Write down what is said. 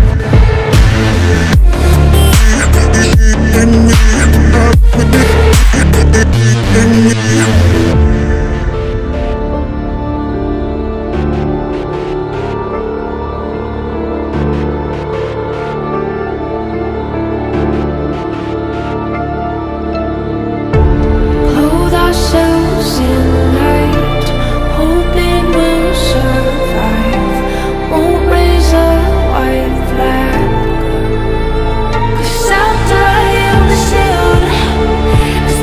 (no speech)